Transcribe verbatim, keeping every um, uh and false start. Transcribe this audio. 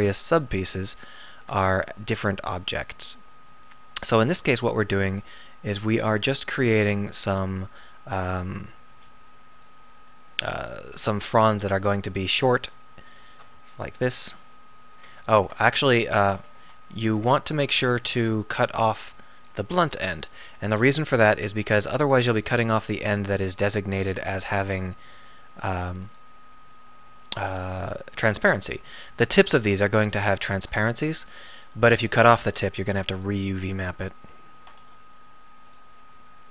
various subpieces are different objects. So in this case what we're doing is we are just creating some um, uh, some fronds that are going to be short like this. Oh, actually uh, you want to make sure to cut off the blunt end, and the reason for that is because otherwise you'll be cutting off the end that is designated as having um, uh, transparency. The tips of these are going to have transparencies, but if you cut off the tip you're going to have to re-U V map it.